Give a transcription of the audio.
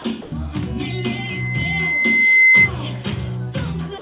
(no speech)